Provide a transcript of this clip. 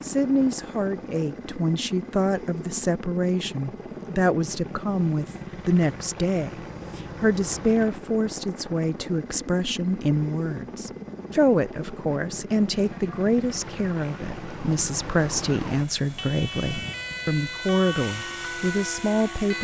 Sydney's heart ached when she thought of the separation that was to come with the next day. Her despair forced its way to expression in words. "Show it, of course, and take the greatest care of it," Mrs. Presty answered gravely. From the corridor, with a small paper